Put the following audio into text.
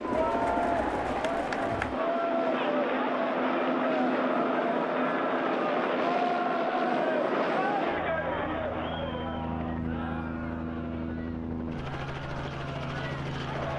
(no speech)